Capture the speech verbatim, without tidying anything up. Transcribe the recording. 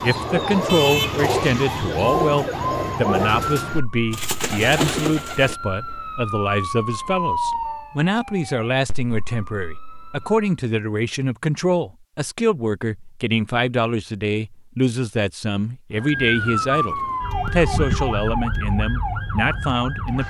If the control were extended to all wealth, the monopolist would be the absolute despot of the lives of his fellows. Monopolies are lasting or temporary, according to the duration of control. A skilled worker getting five dollars a day loses that sum every day he is idle. It has social element in them not found in the